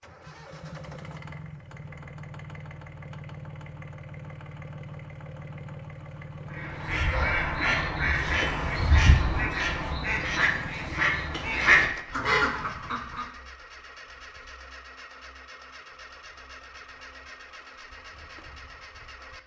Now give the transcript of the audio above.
(no speech)